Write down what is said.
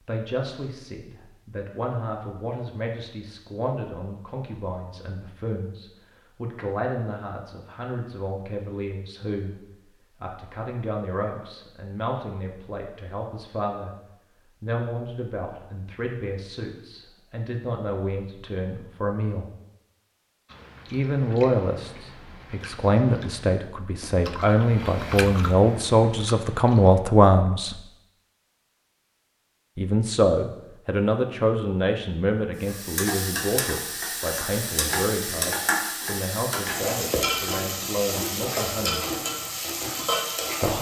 They justly said that one half of what His Majesty squandered on concubines and buffoons would gladden the hearts of hundreds of old cavaliers who, after cutting down their oaks and melting their plate to help his father, now wandered about in threadbare suits and did not know where to turn for a meal. Even royalists exclaimed that the state could be saved only by calling the old soldiers of the Commonwealth to arms. Even so, had another chosen nation murmured against the leader who brought it by painful and weary paths, then the house of David remained flowing with milk and honey.